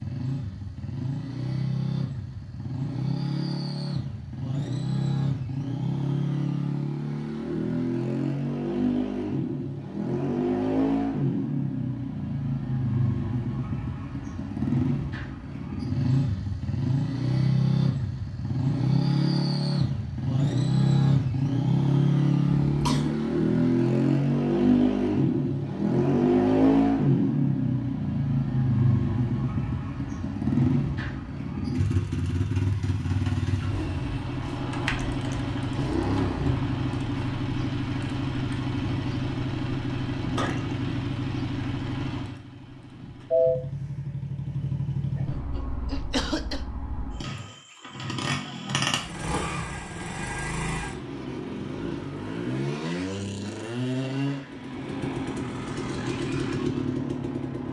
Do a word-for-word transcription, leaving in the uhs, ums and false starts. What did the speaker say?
(no speech)